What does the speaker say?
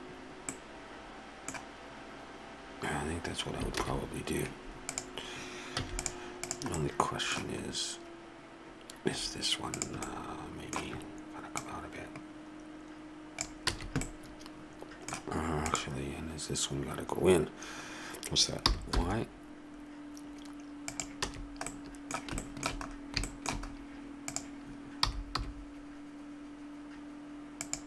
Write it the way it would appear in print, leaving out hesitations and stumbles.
I think that's what I would probably do. The only question is this one maybe gonna come out a bit? Actually, and is this one gotta go in? What's that? Why?